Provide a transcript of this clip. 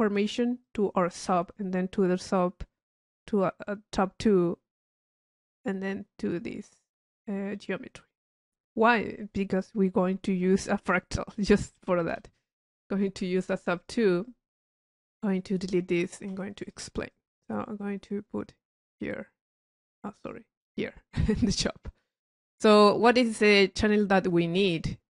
permission to our sub, and then to the sub to a tab 2, and then to this geometry. Why? Because we're going to use a fractal just for that. Going to use a sub 2, going to delete this and going to explain. So I'm going to put here, here in the shop. So what is the channel that we need